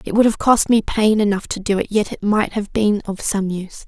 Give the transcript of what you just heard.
It would have cost me pain enough to do it, yet it might have been of some use.